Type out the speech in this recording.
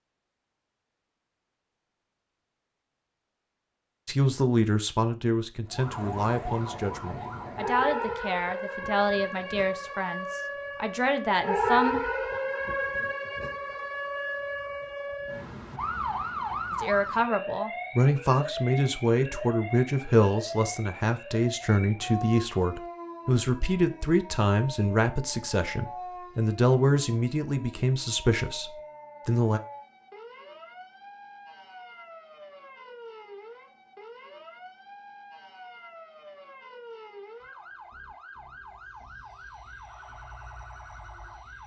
He was the leader, Spotted Deer was content to rely upon his judgment. I doubted the care, the fidelity of my dearest friends. I dreaded that in some it's irrecoverable. Running Fox made his way toward a ridge of hills less than a half-day's journey to the eastward. It was repeated 3 times in rapid succession, and the Delawares immediately became suspicious. Then the